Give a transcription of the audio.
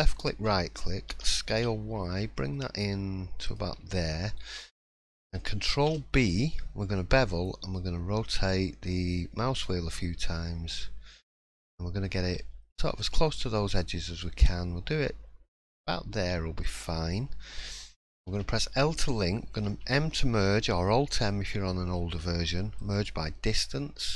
left click, right click, scale Y, bring that in to about there, and Control B, we're going to bevel and we're going to rotate the mouse wheel a few times, and we're going to get it sort of as close to those edges as we can. We'll do it about there, will be fine. We're going to press L to link, we're going to M to merge, or Alt M if you're on an older version, merge by distance.